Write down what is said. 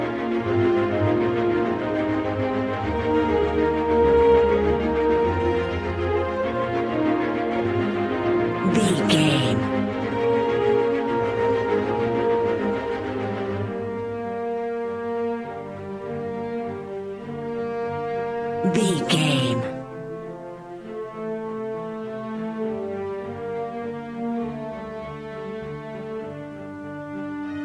(no speech)